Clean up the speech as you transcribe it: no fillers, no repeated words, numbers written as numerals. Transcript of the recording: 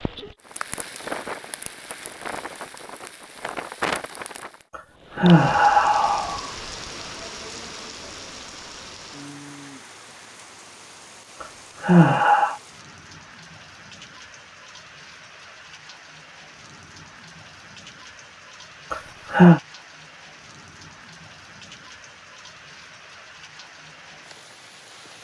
(no speech)